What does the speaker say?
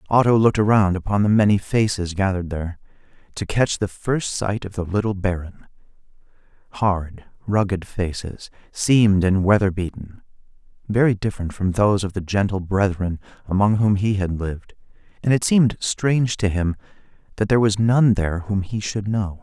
Otto looked around upon the many faces gathered there, to catch the first sight of the little Baron. Hard, rugged faces, seamed and weather-beaten, very different from those of the gentle brethren among whom he had lived, and it seemed strange to him that there was none there whom he should know.